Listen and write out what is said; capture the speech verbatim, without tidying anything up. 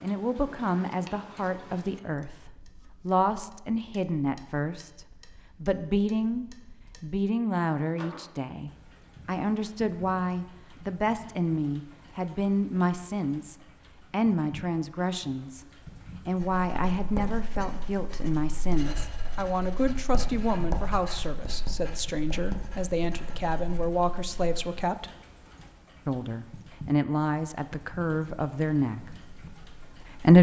and it will become as the heart of the earth, lost and hidden at first, but beating, beating louder each day. I understood why the best in me had been my sins and my transgressions, and why I had never felt guilt in my sins. "I want a good, trusty woman for house service," said the stranger, as they entered the cabin where Walker's slaves were kept. Shoulder, and it lies at the curve of their neck.